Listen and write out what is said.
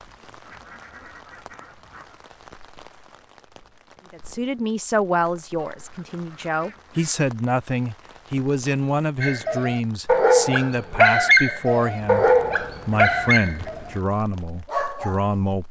That suited me so well as yours, continued Joe. He said nothing. He was in one of his dreams, seeing the past before him. My friend, Geronimo